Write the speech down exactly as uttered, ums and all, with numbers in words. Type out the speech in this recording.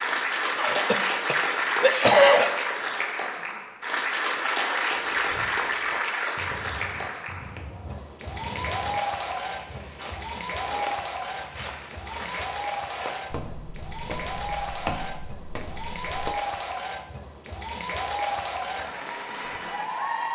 (no speech)